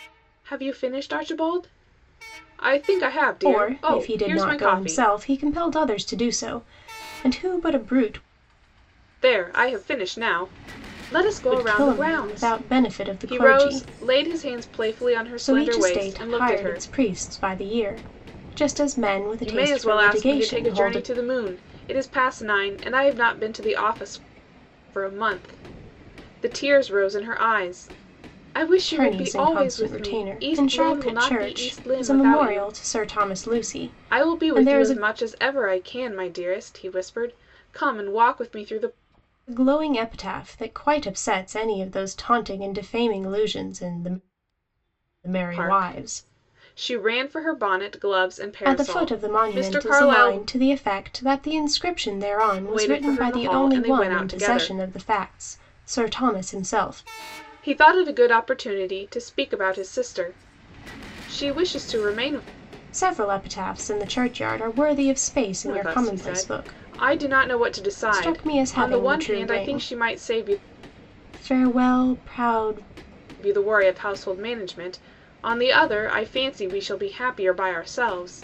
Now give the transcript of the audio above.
Have you finished, Archibald? I think I have, dear. Or, if he did not go himself, he compelled others to do so. And who but a brute There, I have finished now. Let us go around the grounds. Without benefit of the clergy. He rose, laid his hands playfully on her slender waist, and looked at her. Its priests by the year, just as men with a taste for litigation hold it. You may as well ask me to take a journey to the moon. It is past 9, and I have not been to the office for a month. The tears rose in her eyes. I wish you would be always with me. East Lynne will not be East Lynne without you. Is a memorial to Sir Thomas Lucy. I will be with you as much as ever I can, my dearest, he whispered. Come and walk with me through the glowing epitaph that quite upsets any of those taunting and defaming allusions in the Merry Wives. She ran for her bonnet, gloves, and parasol. At the foot of the monument is a line to the effect that the inscription thereon was written by the only one in possession of the facts, Sir Thomas himself. He thought it a good opportunity to speak about his sister. She wishes to remain with us. Several epitaphs in the churchyard are worthy of space in your commonplace book. I do not know what to decide. Struck me as having on the one hand, I think she might save you. Farewell, proud. Be the worry of household management. On the other, I fancy we shall be happier by ourselves.